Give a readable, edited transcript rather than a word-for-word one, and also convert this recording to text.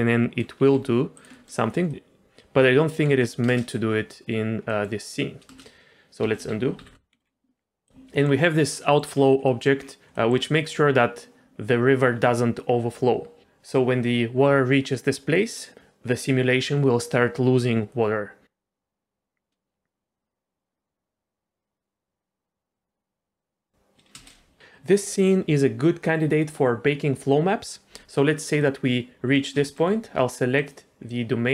and then it will do something, but I don't think it is meant to do it in this scene. So let's undo. And we have this outflow object, which makes sure that the river doesn't overflow. So when the water reaches this place, the simulation will start losing water. This scene is a good candidate for baking flow maps. So let's say that we reach this point. I'll select the domain